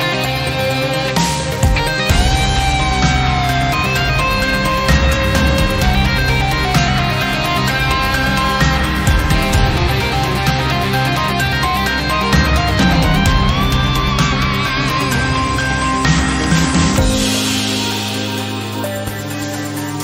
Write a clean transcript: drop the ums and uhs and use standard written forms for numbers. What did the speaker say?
(no speech)